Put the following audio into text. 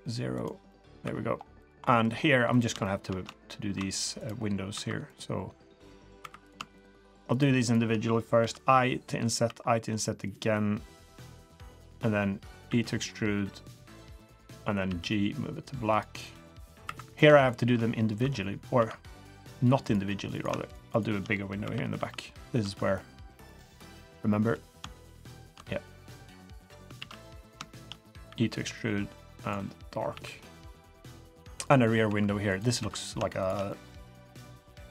0. There we go. And here I'm just gonna have to do these windows here. So I'll do these individually first. I to inset again, and then E to extrude, and then G, move it to black. Here I have to do them individually, or not individually rather. I'll do a bigger window here in the back. This is where, remember? Yeah. E to extrude and dark. And a rear window here. This looks like a